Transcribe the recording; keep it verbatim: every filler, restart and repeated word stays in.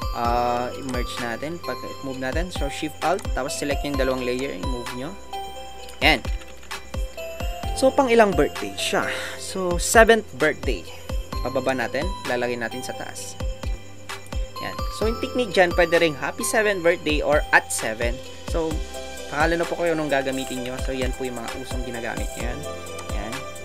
uh, i-merge natin. Pag-move natin, so Shift Alt, tapos select yung dalawang layer, i-move nyo. Ayan. So, pang ilang birthday siya? So, seventh birthday. Pababa natin, lalagay natin sa taas. Ayan. So, yung technique dyan, pwede rin happy seventh birthday or at seven. So, pakala na po kayo nung gagamitin nyo. So, yan po yung mga usong ginagamit nyo yan.